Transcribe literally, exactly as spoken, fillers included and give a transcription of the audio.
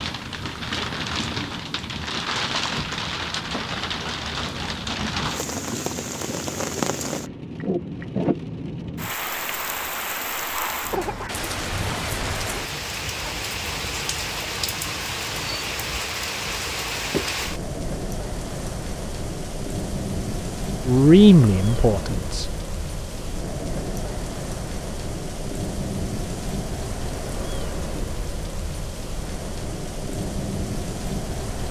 Extremely important.